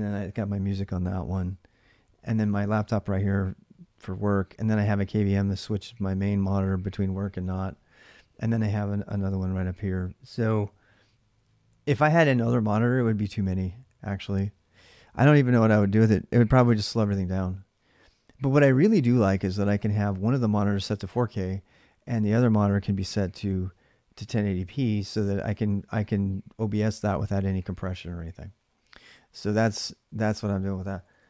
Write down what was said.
And I got my music on that one. And then my laptop right here for work. And then I have a KVM to switch my main monitor between work and not. And then I have another one right up here. So if I had another monitor, it would be too many, actually. I don't even know what I would do with it. It would probably just slow everything down. But what I really do like is that I can have one of the monitors set to 4K and the other monitor can be set to 1080p so that I can OBS that without any compression or anything. So that's what I'm doing with that.